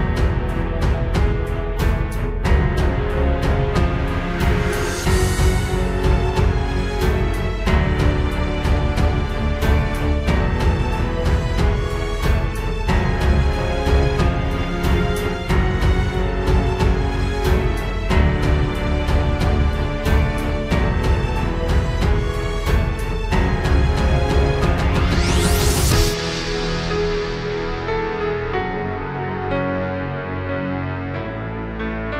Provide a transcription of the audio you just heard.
(no speech)